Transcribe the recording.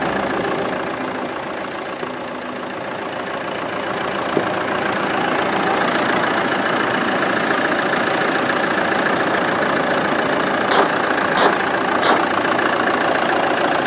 (no speech)